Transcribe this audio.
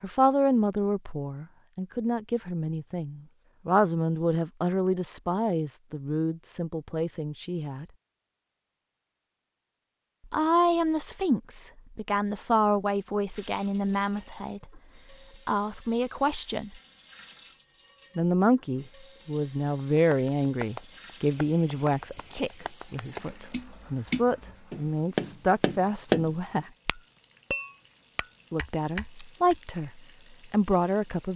Her father and mother were poor, and could not give her many things. Rosamond would have utterly despised the rude, simple playthings she had. "I am the Sphinx," began the far-away voice again in the mammoth head. "Ask me a question." Then the monkey, who was now very angry, gave the image of wax a kick with his foot, and his foot remained stuck fast in the wax. Looked at her, liked her, and brought her a cup of